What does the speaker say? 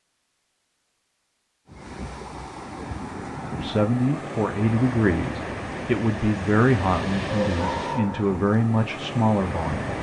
70 or 80 degrees, it would be very hot when condense into a very much smaller volume.